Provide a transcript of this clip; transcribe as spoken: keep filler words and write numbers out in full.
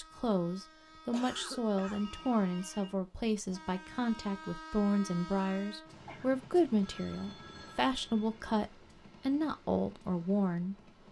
clothes, though much soiled and torn in several places by contact with thorns and briars, were of good material, fashionable cut, and not old or worn.